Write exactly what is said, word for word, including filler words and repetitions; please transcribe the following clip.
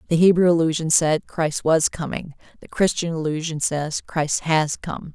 The Hebrew illusion said Christ was coming. The Christian illusion says Christ has come.